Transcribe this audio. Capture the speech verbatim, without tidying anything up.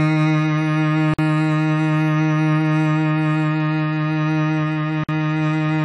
(no speech)